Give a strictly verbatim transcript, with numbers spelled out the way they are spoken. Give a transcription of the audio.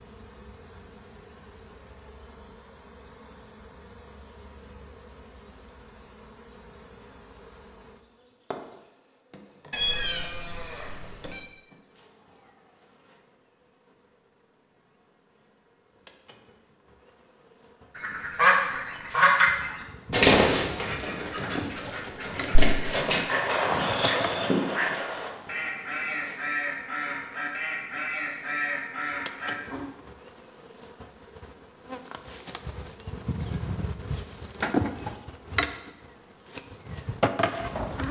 (no speech)